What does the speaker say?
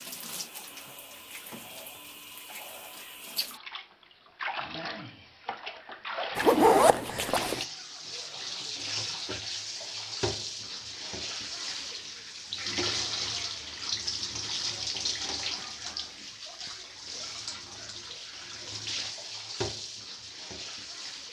(no speech)